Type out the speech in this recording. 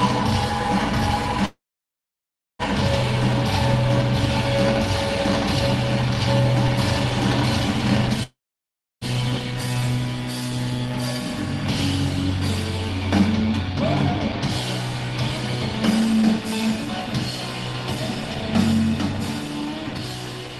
(no speech)